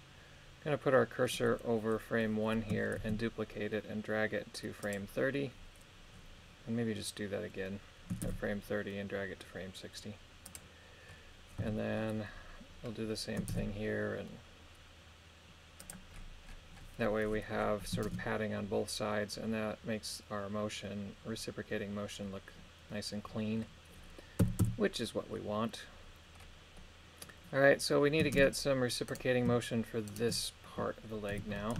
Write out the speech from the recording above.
I'm going to put our cursor over frame 1 here and duplicate it and drag it to frame 30. And maybe just do that again at frame 30 and drag it to frame 60. And then we'll do the same thing here, and that way we have sort of padding on both sides, and that makes our motion, reciprocating motion, look nice and clean, which is what we want. Alright, so we need to get some reciprocating motion for this part of the leg now.